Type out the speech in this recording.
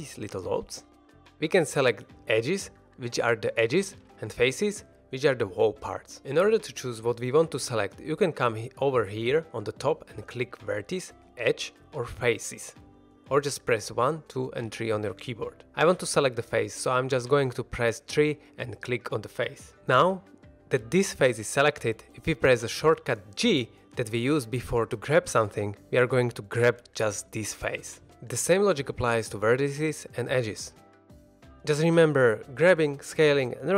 these little lobes, we can select edges, which are the edges, and faces, which are the wall parts. In order to choose what we want to select, you can come over here on the top and click vertice, edge or faces. Or just press 1, 2 and 3 on your keyboard. I want to select the face, so I'm just going to press 3 and click on the face. Now that this face is selected, if we press the shortcut G that we used before to grab something, we are going to grab just this face. The same logic applies to vertices and edges. Just remember, grabbing, scaling and